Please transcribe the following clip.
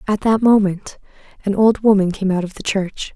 At that moment, an old woman came out of the church.